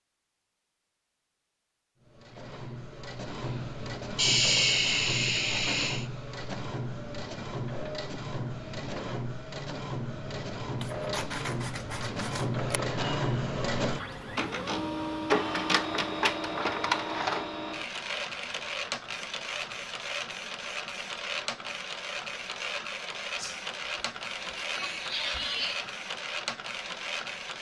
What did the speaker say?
(no speech)